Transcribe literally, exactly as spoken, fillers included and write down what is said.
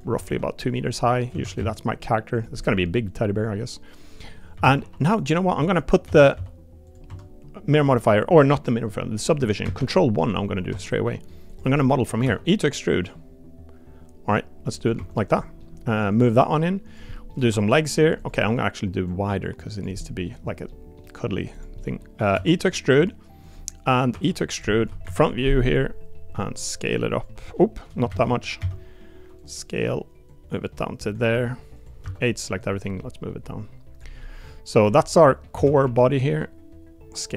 roughly about two meters high. Usually that's my character. It's going to be a big teddy bear, I guess. And now, do you know what? I'm going to put the mirror modifier, or not the mirror modifier, the subdivision. Control one I'm going to do straight away. I'm going to model from here. E to extrude. All right, let's do it like that. Uh, move that one in. We'll do some legs here. Okay, I'm going to actually do wider because it needs to be like a cuddly thing. Uh, E to extrude. And E to extrude. Front view here. And scale it up. Oop, not that much. Scale. Move it down to there. eight, select everything. Let's move it down. So that's our core body here.